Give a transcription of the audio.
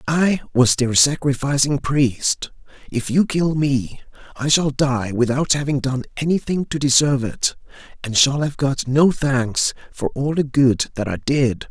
I was their sacrificing priest. If you kill me, I shall die without having done anything to deserve it, and shall have got no thanks for all the good that I did.